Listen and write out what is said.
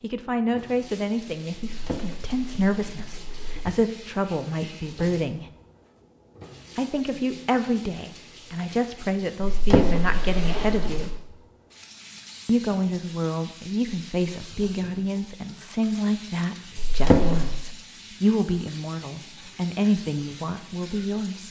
He could find no trace of anything, yet he felt intense nervousness, as if trouble might be brooding. I think of you every day, and I just pray that those thieves are not getting ahead of you. You go into the world, and you can face a big audience and sing like that just once. You will be immortal, and anything you want will be yours.